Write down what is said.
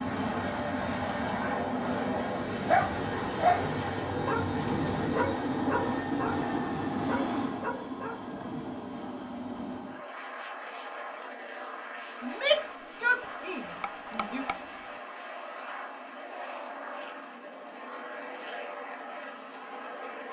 (no speech)